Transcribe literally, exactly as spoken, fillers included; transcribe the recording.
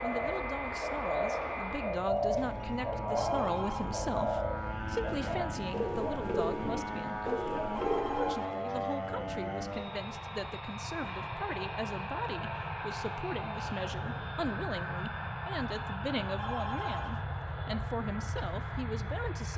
When the little dog snarls, the big dog does not connect the snarl with himself, simply fancying that the little dog must be uncomfortable. Fortunately, the whole country was convinced that the Conservative Party as a body was supporting this measure, unwillingly, and at the bidding of one man, and for himself he was bound to